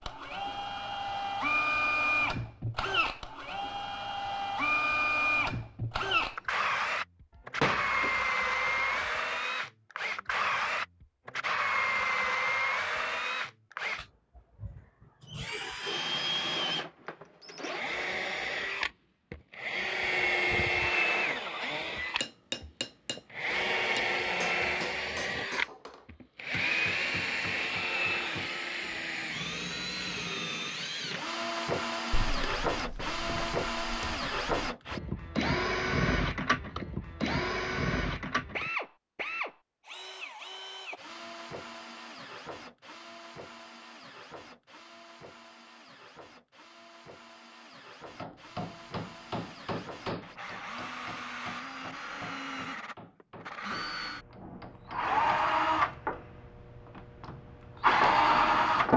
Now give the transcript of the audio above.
(no speech)